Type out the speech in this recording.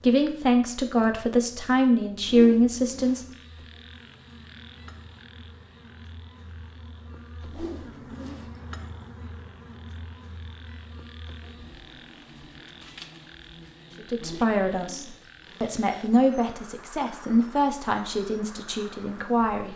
giving thanks to God for this timely and cheering assistance. It inspired us. It met with no better success than the first time she had instituted inquiry.